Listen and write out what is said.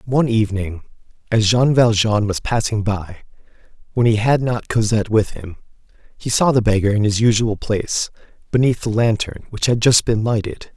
One evening, as Jean Valjean was passing by, when he had not Cosette with him, he saw the beggar in his usual place, beneath the lantern which had just been lighted.